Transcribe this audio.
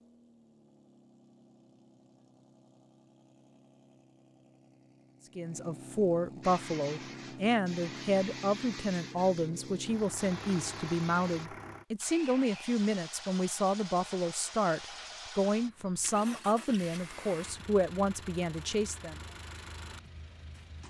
Skins of 4 buffalo, and the head of Lieutenant Alden's, which he will send east to be mounted. It seemed only a few minutes when we saw the buffalo start, going from some of the men, of course, who at once began to chase them.